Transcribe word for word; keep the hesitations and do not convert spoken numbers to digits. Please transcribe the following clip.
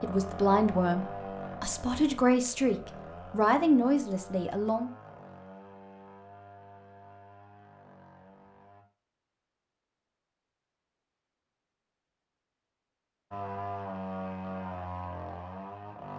It was the blind worm, a spotted grey streak, writhing noiselessly along.